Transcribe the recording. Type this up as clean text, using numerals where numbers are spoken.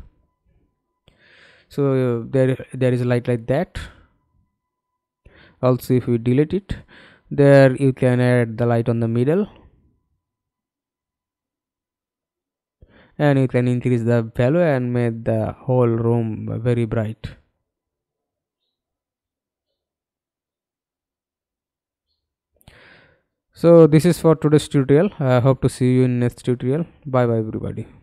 So there is a light like that. Also, if we delete it, there you can add the light on the middle, and you can increase the value and make the whole room very bright. So this is for today's tutorial. I hope to see you in next tutorial. Bye bye everybody.